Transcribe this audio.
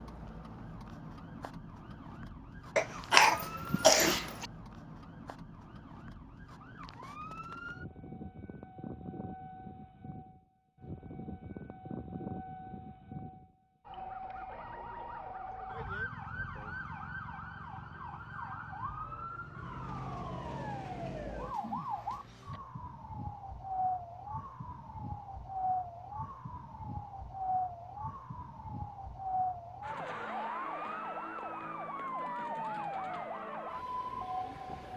(no speech)